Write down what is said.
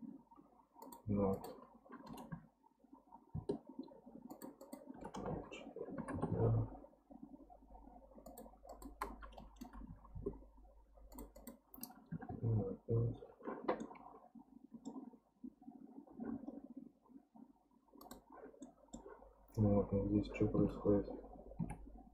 Not ну вот здесь что происходит.